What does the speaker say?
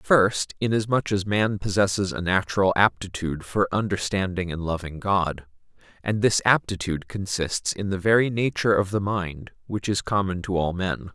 First, inasmuch as man possesses a natural aptitude for understanding and loving God, and this aptitude consists in the very nature of the mind, which is common to all men.